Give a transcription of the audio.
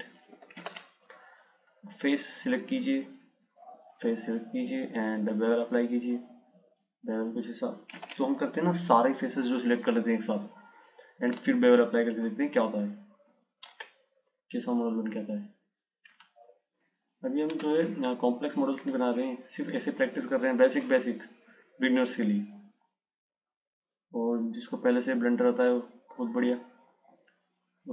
Face select कीजिए, face select कीजिए and bevel apply कीजिए। बेवल कुछ ऐसा तो हम करते हैं ना, सारे फेसेस जो सिलेक्ट कर लेते हैं एक साथ एंड फिर बेवल अप्लाई करके देखते हैं क्या होता है, कैसा मॉडल बन के आता है। अभी हम जो है कॉम्प्लेक्स मॉडल्स नहीं बना रहे हैं, सिर्फ ऐसे प्रैक्टिस कर रहे हैं बेसिक बिगिनर्स के लिए, और जिसको पहले से ब्लेंडर आता है बहुत बढ़िया।